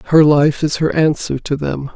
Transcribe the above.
Her life is her answer to them.